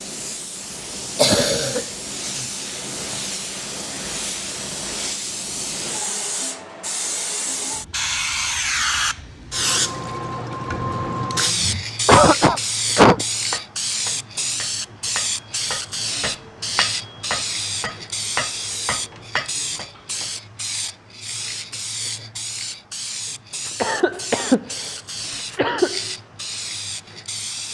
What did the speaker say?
(no speech)